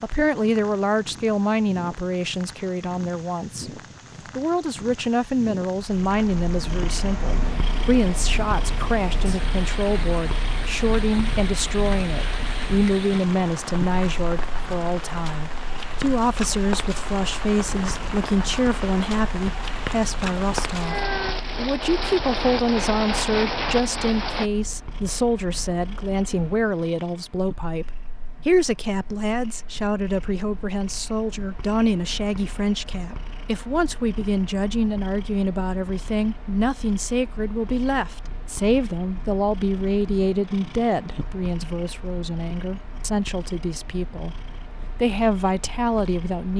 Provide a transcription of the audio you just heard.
Apparently, there were large-scale mining operations carried on there once. The world is rich enough in minerals, and mining them is very simple. Brian's shots crashed into the control board, shorting and destroying it, removing the menace to Nyjord for all time. 2 officers with flushed faces, looking cheerful and happy, passed by Rostov. "Would you keep a hold on his arm, sir, just in case?" the soldier said, glancing warily at Ulf's blowpipe. "Here's a cap, lads," shouted a Prehobrahend soldier, donning a shaggy French cap. "If once we begin judging and arguing about everything, nothing sacred will be left." "Save them, they'll all be radiated and dead." Brian's voice rose in anger. "Essential to these people. They have vitality without need.